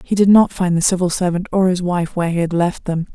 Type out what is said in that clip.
He did not find the civil servant or his wife where he had left them.